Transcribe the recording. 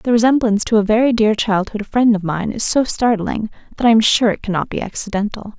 The resemblance to a very dear childhood friend of mine is so startling that I am sure it cannot be accidental.